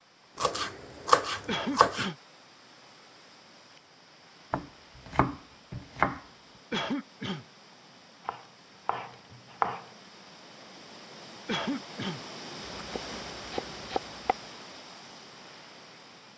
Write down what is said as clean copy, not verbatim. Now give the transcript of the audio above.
(no speech)